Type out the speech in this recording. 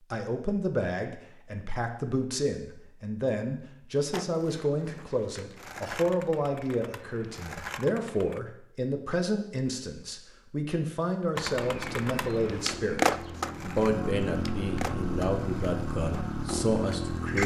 I opened the bag and packed the boots in, and then, just as I was going to close it, a horrible idea occurred to me. Therefore, in the present instance, we confine ourselves to methylated spirit. Point A and B in now regard God so as to create